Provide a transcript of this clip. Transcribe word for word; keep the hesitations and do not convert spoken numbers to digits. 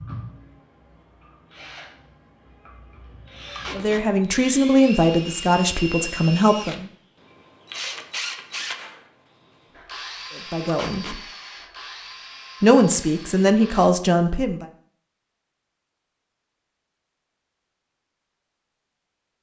Their having treasonably invited the Scottish people to come and help them by going. No one speaks, and then he calls John Pym by